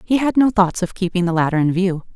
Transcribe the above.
He had no thoughts of keeping the ladder in view.